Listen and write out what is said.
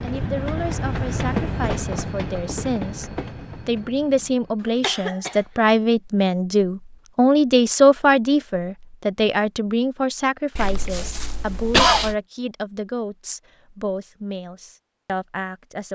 And if the rulers offer sacrifices for their sins, they bring the same oblations that private men do. Only they so far differ that they are to bring for sacrifices a bull or a kid of the goats, both males. Act as